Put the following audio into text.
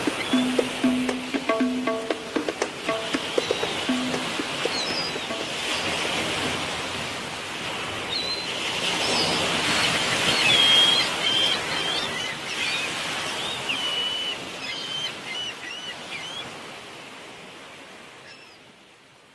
(no speech)